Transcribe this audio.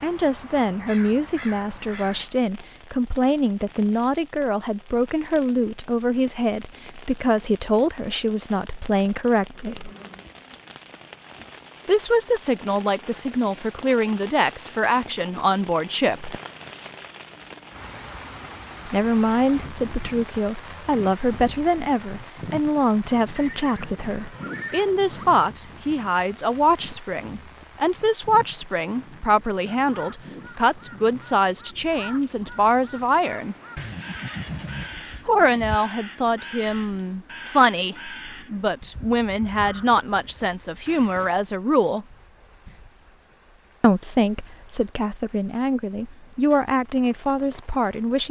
And just then her music master rushed in, complaining that the naughty girl had broken her lute over his head because he told her she was not playing correctly. This was the signal like the signal for clearing the decks for action on board ship. "Never mind," said Petruchio. "I love her better than ever, and long to have some chat with her." In this box he hides a watch spring, and this watch spring, properly handled, cuts good-sized chains and bars of iron. Coronel had thought him funny, but women had not much sense of humor as a rule. "Don't think," said Catherine angrily. "You are acting a father's part in wishing